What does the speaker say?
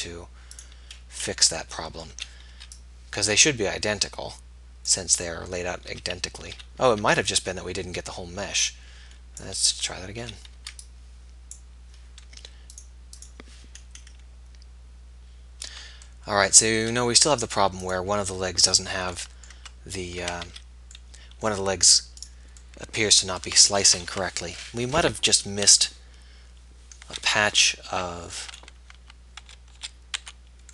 to fix that problem, because they should be identical since they are laid out identically. Oh, it might have just been that we didn't get the whole mesh. Let's try that again. Alright, so we still have the problem where one of the legs doesn't have the one of the legs appears to not be slicing correctly. We might have just missed a patch of